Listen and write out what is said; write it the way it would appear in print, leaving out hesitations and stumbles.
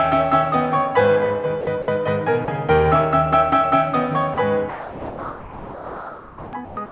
(no speech)